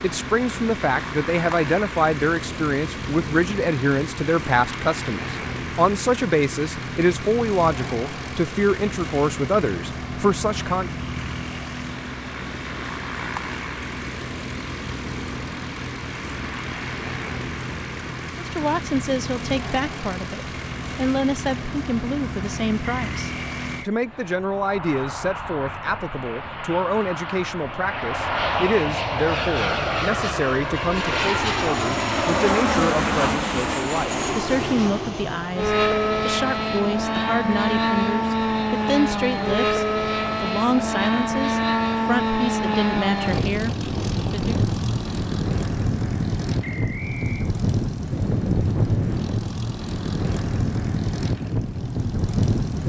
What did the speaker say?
It springs from the fact that they have identified their experience with rigid adherence to their past customs. On such a basis, it is wholly logical to fear intercourse with others, for such Mr. Watson says he'll take back part of it and let us have pink and blue for the same price. To make the general ideas set forth applicable to our own educational practice, it is, therefore, necessary to come to closer quarters with the nature of present social life. The searching look of the eyes, the sharp voice, the hard knotty fingers, the thin straight lips, the long silences, the front piece that didn't match her hair, the